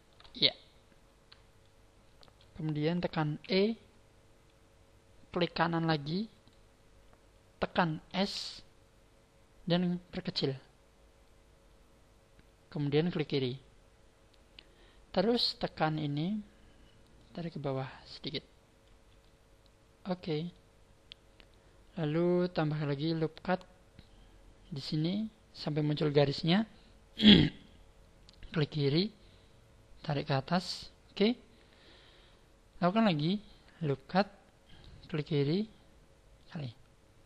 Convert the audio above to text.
Ya. Kemudian tekan E, klik kanan lagi, tekan S, dan perkecil. Kemudian klik kiri. Terus tekan ini, tarik ke bawah sedikit. Oke. Lalu tambah lagi loop cut di sini sampai muncul garisnya. Klik kiri, tarik ke atas. Oke. Lakukan lagi loop cut, klik kiri, kali.